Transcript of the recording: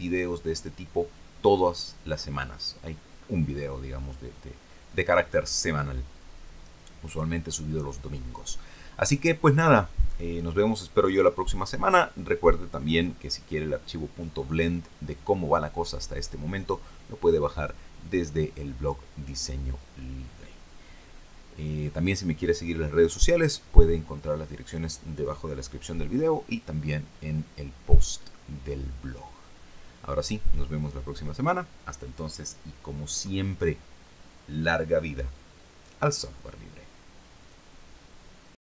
videos de este tipo todas las semanas. Hay un video, digamos, de carácter semanal. Usualmente subido los domingos. Así que pues nada, nos vemos, espero yo, la próxima semana. Recuerde también que si quiere el archivo .blend de cómo va la cosa hasta este momento, lo puede bajar desde el blog Diseño Libre. También si me quiere seguir en las redes sociales, puede encontrar las direcciones debajo de la descripción del video y también en el post del blog. Ahora sí, nos vemos la próxima semana. Hasta entonces, y como siempre, larga vida al software libre.